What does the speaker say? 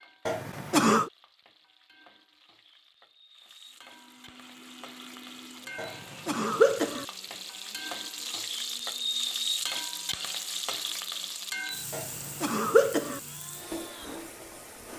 (no speech)